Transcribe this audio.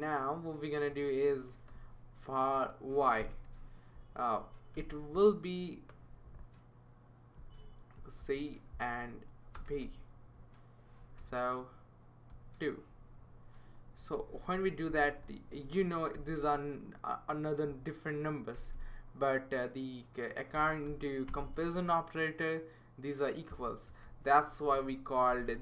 Now what we're gonna do is for y, it will be C and B, so 2. So when we do that, you know, these are another different numbers, but according to comparison operator, these are equals. That's why we called